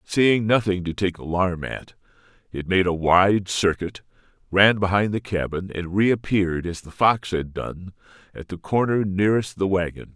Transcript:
Seeing nothing to take alarm at, it made a wide circuit, ran behind the cabin, and reappeared as the fox had done at the corner nearest the wagon.